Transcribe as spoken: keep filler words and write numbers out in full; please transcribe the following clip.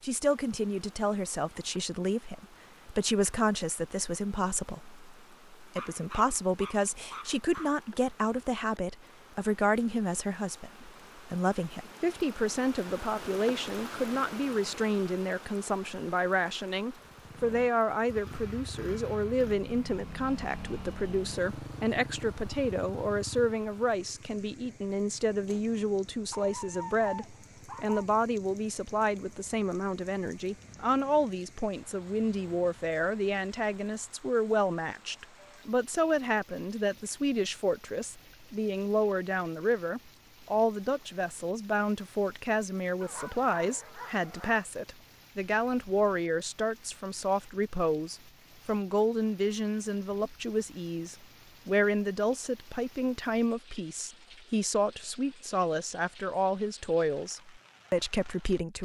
She still continued to tell herself that she should leave him, but she was conscious that this was impossible. It was impossible because she could not get out of the habit of regarding him as her husband and loving him. Fifty percent of the population could not be restrained in their consumption by rationing, for they are either producers or live in intimate contact with the producer. An extra potato or a serving of rice can be eaten instead of the usual two slices of bread, and the body will be supplied with the same amount of energy. On all these points of windy warfare, the antagonists were well matched. But so it happened that the Swedish fortress, being lower down the river, all the Dutch vessels bound to Fort Casimir with supplies had to pass it. The gallant warrior starts from soft repose, from golden visions and voluptuous ease, where in the dulcet piping time of peace he sought sweet solace after all his toils. Bitch kept repeating to